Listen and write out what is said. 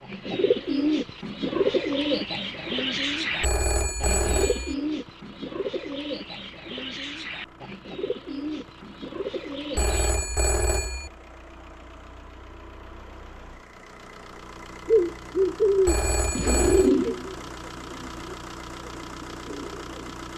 (no speech)